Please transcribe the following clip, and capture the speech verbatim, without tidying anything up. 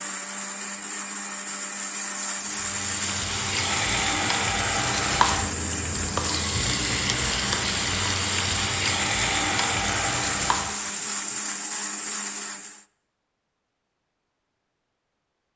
(no speech)